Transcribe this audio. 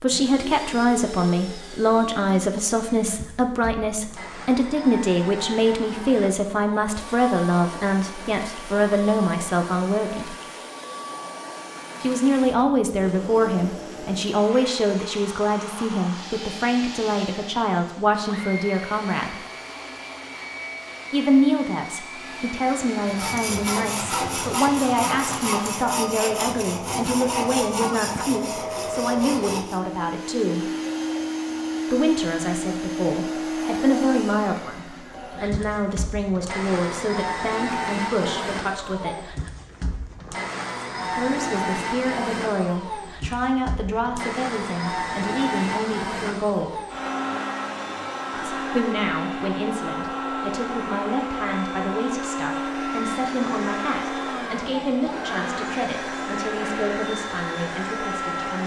For she had kept her eyes upon me, large eyes of a softness, a brightness, and a dignity which made me feel as if I must forever love and yet forever know myself unworthy. She was nearly always there before him, and she always showed that she was glad to see him, with the frank delight of a child watching for a dear comrade. Even Neil does. He tells me I am kind and nice, but one day I asked him if he thought me very ugly, and he looked away and would not speak, so I knew what he thought about it too. The winter, as I said before, had been a very mild one, and now the spring was toward, so that bank and bush were touched with it. Hers was the spear of a Dorian, trying out the draughts of everything, and leaving only the pure gold. Who now, when insolent, I took with my left hand by the waist stuff, and set him on my hat, and gave him little chance to tread it, until he spoke of his family and requested to come